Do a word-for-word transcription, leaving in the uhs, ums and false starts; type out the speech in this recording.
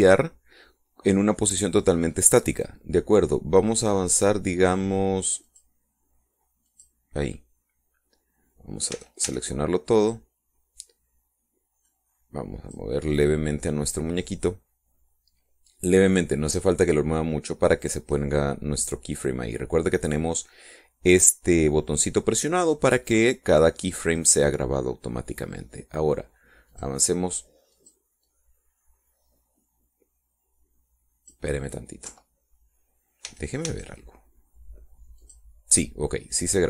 en una posición totalmente estática. De acuerdo, vamos a avanzar, digamos, ahí. Vamos a seleccionarlo todo. Vamos a mover levemente a nuestro muñequito. Levemente, no hace falta que lo mueva mucho para que se ponga nuestro keyframe ahí. Recuerda que tenemos este botoncito presionado para que cada keyframe sea grabado automáticamente. Ahora, avancemos. Espéreme tantito. Déjeme ver algo. Sí, ok, sí se grabó.